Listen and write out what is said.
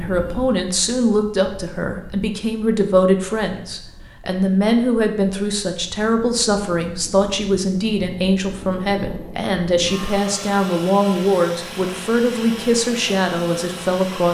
Her opponents soon looked up to her and became her devoted friends, and the men who had been through such terrible sufferings thought she was indeed an angel from heaven, and as she passed down the long wards would furtively kiss her shadow as it fell across